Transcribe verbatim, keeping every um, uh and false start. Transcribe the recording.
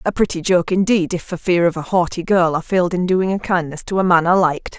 A pretty joke indeed, if for fear of a haughty girl I failed in doing a kindness to a man I liked.